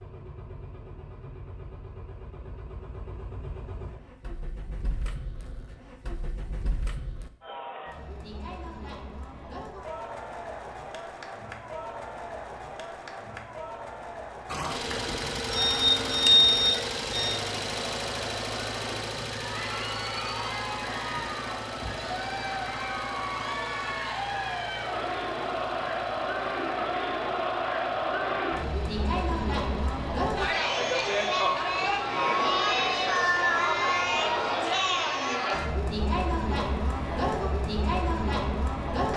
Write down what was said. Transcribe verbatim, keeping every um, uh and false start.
(no speech)